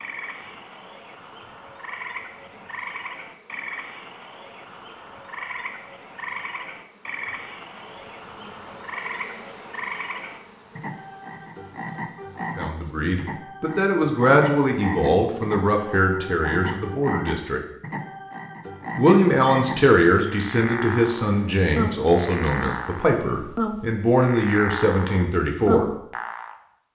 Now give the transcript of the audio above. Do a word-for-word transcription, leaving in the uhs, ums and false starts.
found the breed, but that it was gradually evolved from the rough-haired terriers of the Border District. William Allen's Terriers descended to his son James, also known as the Piper, and born in the year seventeen thirty-four.